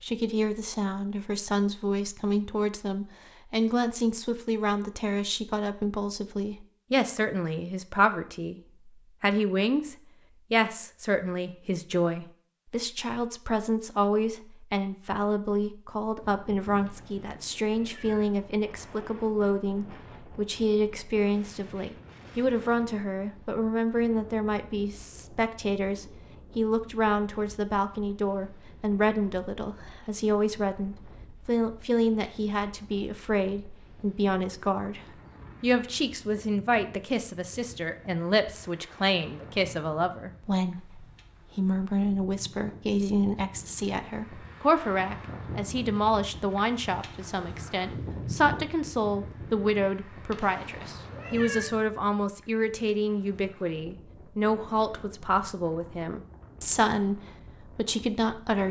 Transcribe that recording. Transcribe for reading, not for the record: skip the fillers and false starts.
She could hear the sound of her son's voice coming towards them, and glancing swiftly round the terrace she got up impulsively. Yes, certainly, his poverty. Had he wings? Yes, certainly, his joy. This child's presence always and infallibly called up in Vronsky that strange feeling of inexplicable loathing which he had experienced of late. He would have run to her, but remembering that there might be spectators, he looked round towards the balcony door, and reddened a little, as he always reddened, feeling that he had to be afraid and be on his guard. You have cheeks which invite the kiss of a sister, and lips which claim the kiss of a lover. When? He murmured in a whisper, gazing in ecstasy at her. Courfeyrac, as he demolished the wine shop to some extent, sought to console the widowed proprietress. He was a sort of almost irritating ubiquity. No halt was possible with him. Son, but she could not utter